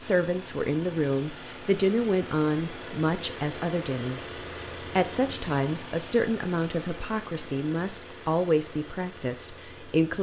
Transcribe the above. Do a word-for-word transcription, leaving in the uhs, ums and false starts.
servants were in the room, the dinner went on much as other dinners. At such times, a certain amount of hypocrisy must always be practiced, including